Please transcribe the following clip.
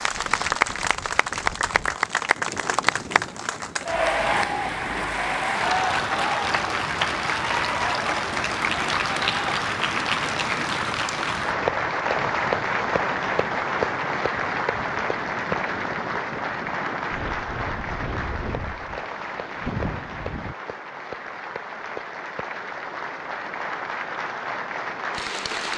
(no speech)